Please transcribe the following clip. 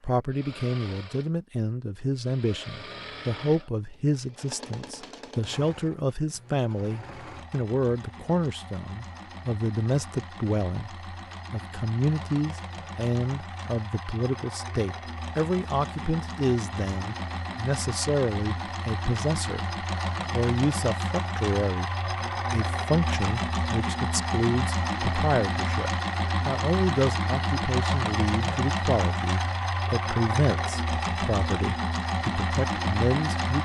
Property became the legitimate end of his ambition, the hope of his existence, the shelter of his family, in a word, the cornerstone of the domestic dwelling, of communities, and of the political state. Every occupant is, then, necessarily a possessor, or usufructuary, a function which excludes proprietorship. Not only does occupation lead to equality, it prevents property. To protect men's